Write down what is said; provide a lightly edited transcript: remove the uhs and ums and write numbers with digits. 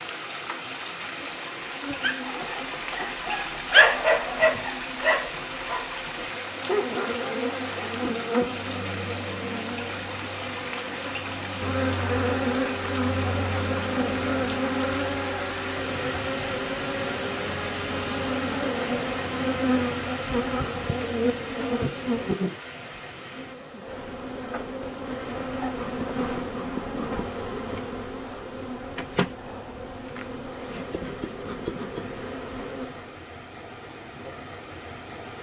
(no speech)